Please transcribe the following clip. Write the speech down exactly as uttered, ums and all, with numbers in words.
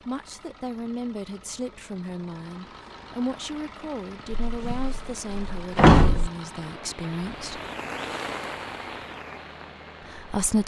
Much that they remembered had slipped from her mind, and what she recalled did not arouse the same poetic feeling as they experienced. Asna